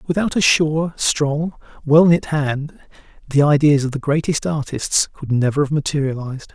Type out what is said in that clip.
Without a sure, strong, well-knit hand, the ideas of the greatest artists could never have materialized.